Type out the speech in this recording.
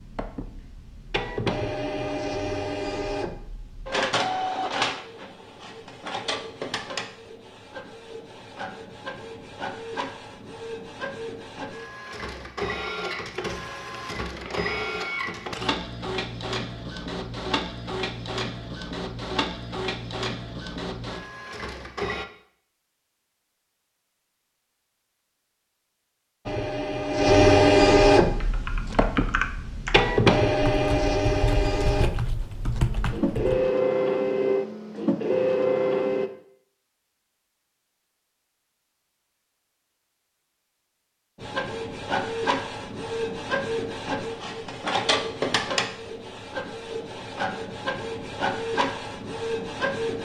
(no speech)